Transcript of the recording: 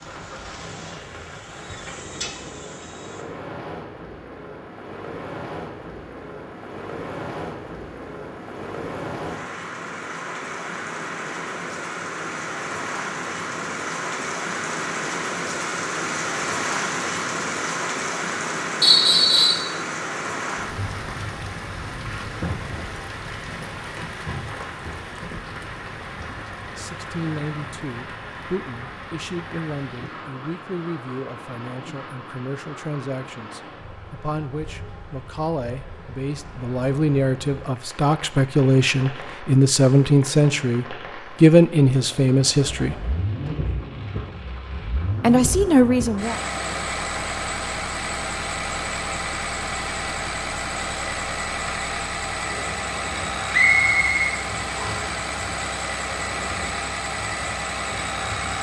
Putin issued in London a weekly review of financial and commercial transactions, upon which Macaulay based the lively narrative of stock speculation in the 17th century, given in his famous history. And I see no reason why.